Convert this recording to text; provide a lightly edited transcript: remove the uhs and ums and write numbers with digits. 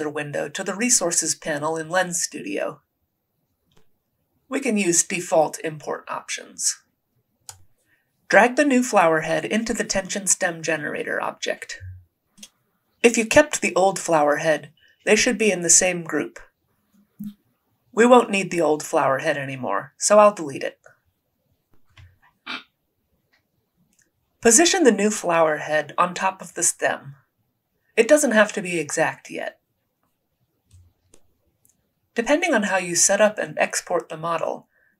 window to the Resources panel in Lens Studio. We can use default import options. Drag the new flower head into the tension stem generator object. If you kept the old flower head, they should be in the same group. We won't need the old flower head anymore, so I'll delete it. Position the new flower head on top of the stem. It doesn't have to be exact yet. Depending on how you set up and export the model,